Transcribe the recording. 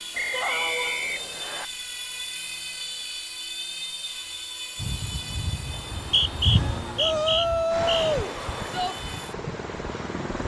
(no speech)